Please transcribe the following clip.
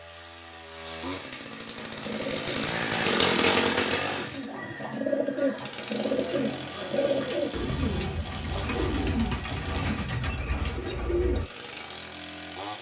(no speech)